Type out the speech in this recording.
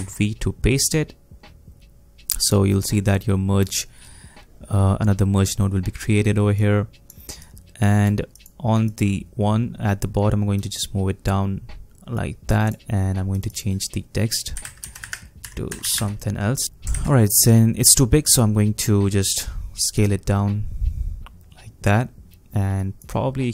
V to paste it. So you'll see that your merge, another merge node will be created over here. And on the one at the bottom, I'm going to just move it down like that, and I'm going to change the text to something else. All right, so it's too big, so I'm going to just scale it down like that, and probably